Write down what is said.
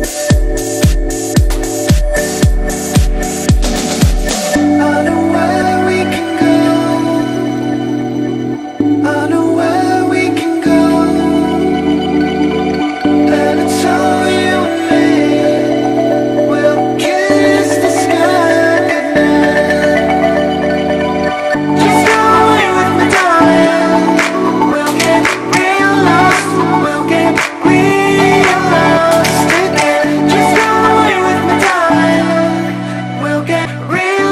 (no speech)